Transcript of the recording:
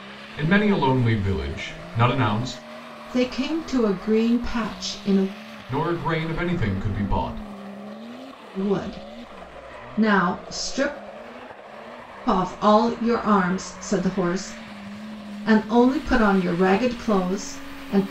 In many a lonely village, not announced, they came to a green patch in a... Nor a grain of anything could be bought. Wood. Now, strip off all your arms, said the horse, and only put on your ragged clothes,